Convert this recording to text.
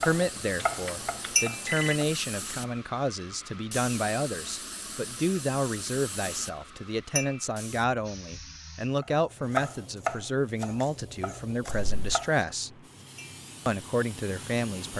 Permit, therefore, the determination of common causes to be done by others, but do thou reserve thyself to the attendance on God only, and look out for methods of preserving the multitude from their present distress, and according to their families'